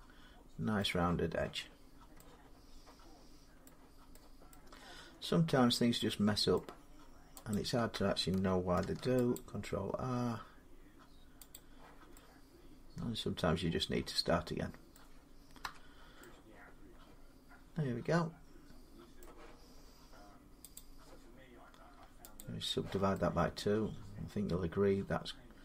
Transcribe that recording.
Nice rounded edge. Sometimes things just mess up and it's hard to actually know why they do. Control R, and sometimes you just need to start again. There we go. Subdivide that by 2. I think you'll agree that's